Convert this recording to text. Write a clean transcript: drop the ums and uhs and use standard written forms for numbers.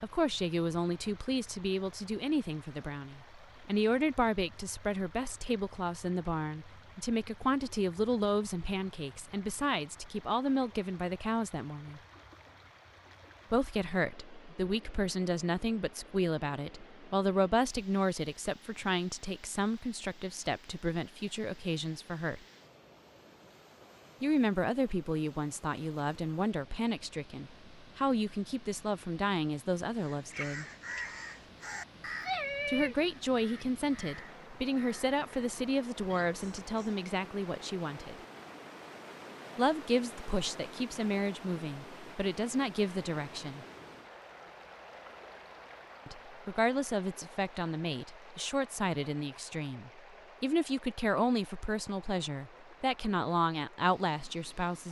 Of course, Jago was only too pleased to be able to do anything for the brownie, and he ordered Barbaik to spread her best tablecloths in the barn, and to make a quantity of little loaves and pancakes, and besides, to keep all the milk given by the cows that morning. Both get hurt. The weak person does nothing but squeal about it, while the robust ignores it except for trying to take some constructive step to prevent future occasions for hurt. You remember other people you once thought you loved and wonder, panic-stricken, how you can keep this love from dying as those other loves did. To her great joy, he consented, bidding her set out for the city of the dwarves and to tell them exactly what she wanted. Love gives the push that keeps a marriage moving, but it does not give the direction. Regardless of its effect on the mate, is short-sighted in the extreme. Even if you could care only for personal pleasure, that cannot long outlast your spouse's